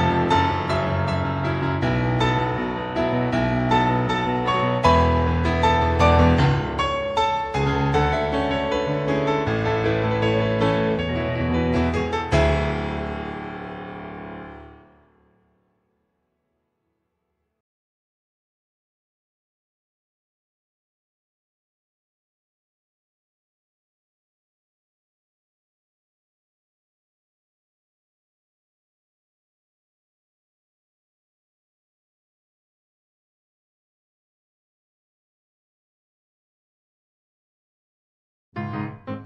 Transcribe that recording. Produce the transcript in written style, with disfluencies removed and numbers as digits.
(no speech)